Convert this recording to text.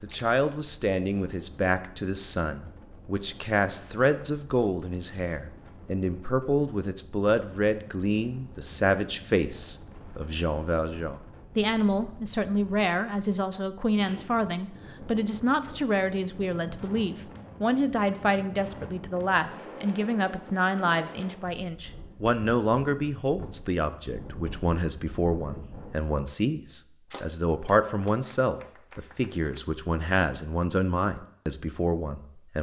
The child was standing with his back to the sun, which cast threads of gold in his hair, and empurpled with its blood-red gleam the savage face of Jean Valjean. The animal is certainly rare, as is also Queen Anne's farthing, but it is not such a rarity as we are led to believe. One had died fighting desperately to the last, and giving up its 9 lives inch by inch. One no longer beholds the object which one has before one, and one sees, as though apart from oneself, the figures which one has in one's own mind as before one.